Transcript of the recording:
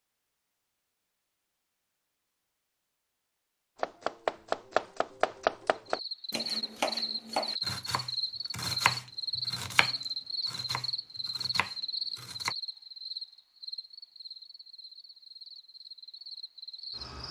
(no speech)